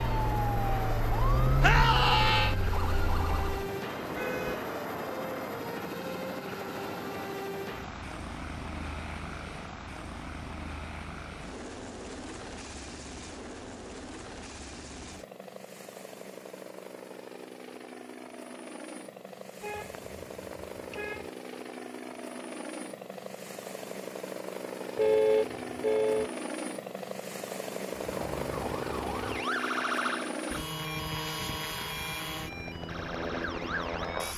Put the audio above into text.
(no speech)